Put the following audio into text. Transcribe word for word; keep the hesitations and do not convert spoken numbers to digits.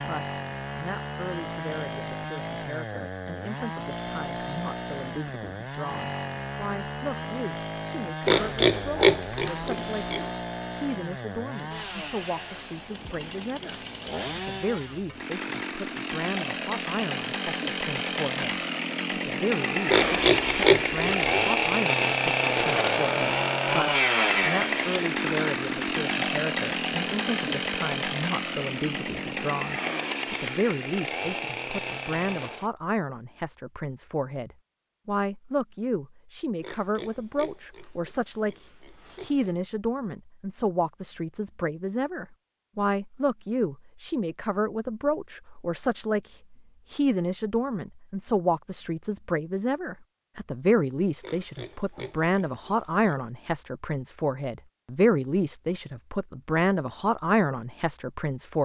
But not early severity of the piercing character, an inference of this kind cannot so indifferently be drawn. Why, look you, she makes the burglars trophies, with such like heathenish adornments, and she'll walk the streets as brave as ever. At the very least, they should have put a brand of a hot iron on Hester Prynne's forehead. At the very least, they should have put a brand of a hot iron on Hester Prynne's forehead. But not early severity of the piercing character, an inference of this kind cannot so indignantly be drawn. At the very least, they should have put a brand of a hot iron on Hester Prynne's forehead. Why, look you, she may cover it with a brooch, or such like heathenish adornment, and so walk the streets as brave as ever. Why, look you, she may cover it with a brooch, or such like heathenish adornment, and so walk the streets as brave as ever. At the very least, they should have put the brand of a hot iron on Hester Prynne's forehead. At the very least, they should have put the brand of a hot iron on Hester Prynne's forehead.